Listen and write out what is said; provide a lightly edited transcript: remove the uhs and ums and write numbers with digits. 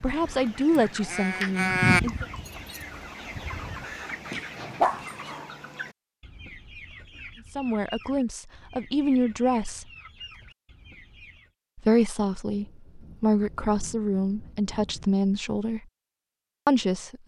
Perhaps I do let you sing for me. Somewhere, a glimpse of even your dress. Very softly, Margaret crossed the room and touched the man's shoulder. Conscious